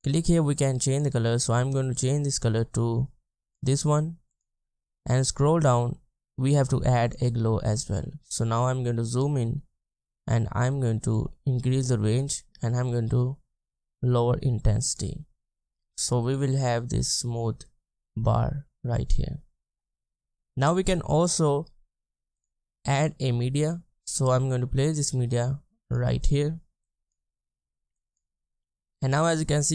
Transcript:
Click here, we can change the color. So I'm going to change this color to this one, and scroll down, we have to add a glow as well. So now I'm going to zoom in and I'm going to increase the range and I'm going to lower intensity. So we will have this smooth bar right here. Now we can also add a media. So I'm going to place this media right here. And now as you can see,